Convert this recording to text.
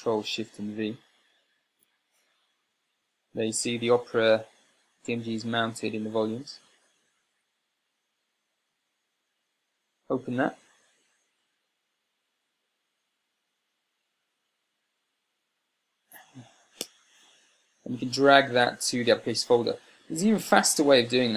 Control-Shift and V. There you see the Opera DMG is mounted in the volumes. Open that. And you can drag that to the applications folder. There's an even faster way of doing that.